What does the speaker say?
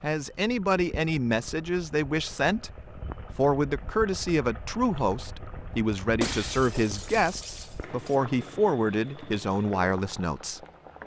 Has anybody any messages they wish sent? For with the courtesy of a true host, he was ready to serve his guests before he forwarded his own wireless notes.